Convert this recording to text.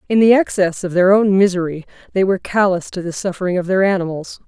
In the excess of their own misery, they were callous to the suffering of their animals.